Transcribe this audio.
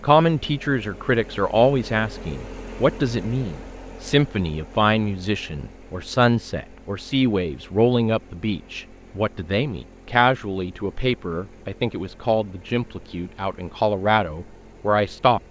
Common teachers or critics are always asking, what does it mean? Symphony of fine musician, or sunset, or sea waves rolling up the beach. What do they mean? Casually to a paper, I think it was called The Jimplicute out in Colorado, where I stopped